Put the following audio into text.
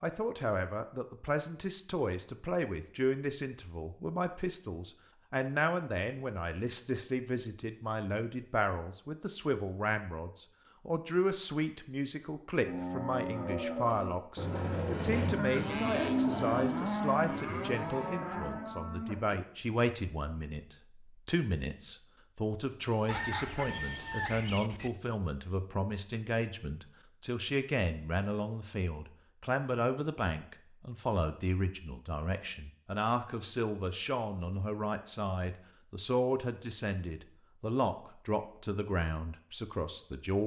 I thought, however, that the pleasantest toys to play with during this interval were my pistols, and now and then, when I listlessly visited my loaded barrels with the swivel ramrods, or drew a sweet musical click from my English firelocks, it seemed to me that I exercised a slight and gentle influence on the debate. She waited 1 minute, 2 minutes, thought of Troy's disappointment at her non-fulfilment of a promised engagement, till she again ran along the field, clambered over the bank, and followed the original direction. An arc of silver shone on her right side, the sword had descended, the lock dropped to the ground across the jaw.